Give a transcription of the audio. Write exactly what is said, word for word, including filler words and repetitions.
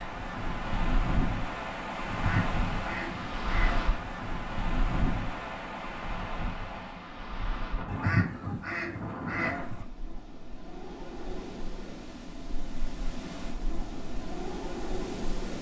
(no speech)